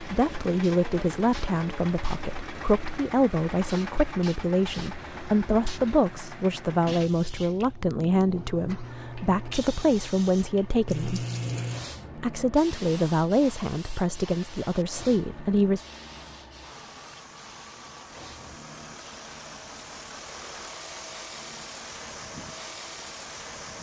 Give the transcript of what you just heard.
Deftly he lifted his left hand from the pocket, crooked the elbow by some quick manipulation, and thrust the books, which the valet most reluctantly handed to him, back to the place from whence he had taken them. Accidentally, the valet's hand pressed against the other's sleeve, and he